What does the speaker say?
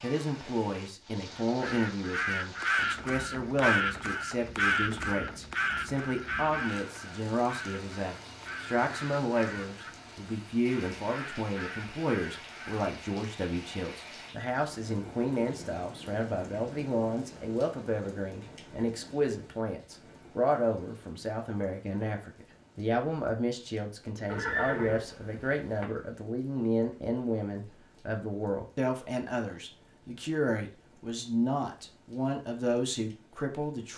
had his employees, in a formal interview with him, express their willingness to accept the reduced rates, simply augments the generosity of his act. Strikes among laborers would be few and far between if employers were like George W. Childs. The house is in Queen Anne style, surrounded by velvety lawns, a wealth of evergreen, and exquisite plants, brought over from South America and Africa. The album of Miss Childs contains autographs of a great number of the leading men and women of the world. Self and others. The curate was not one of those who crippled the